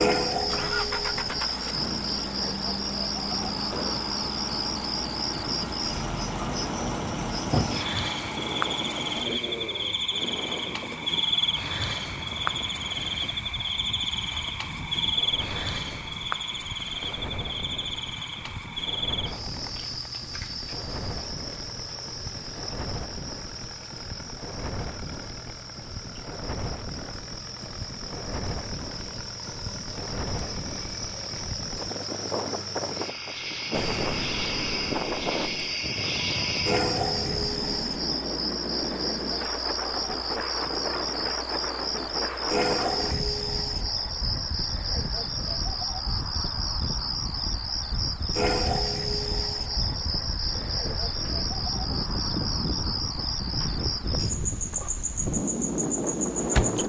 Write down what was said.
(no speech)